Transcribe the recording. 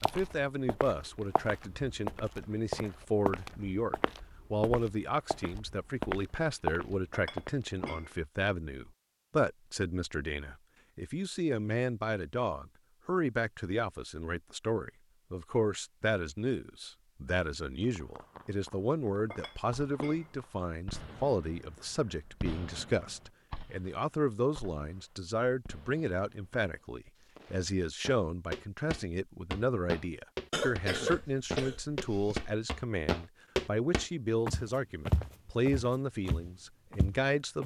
A Fifth Avenue bus would attract attention up at Minisink Ford, New York, while one of the aux teams that frequently passed there would attract attention on Fifth Avenue. "But," said Mr. Dana, "if you see a man bite a dog, hurry back to the office and write the story. Of course, that is news. That is unusual. It is the one word that positively defines the quality of the subject being discussed, and the author of those lines desired to bring it out emphatically, as he has shown by contrasting it with another idea. He has certain instruments and tools at his command by which he builds his argument, plays on the feelings, and guides the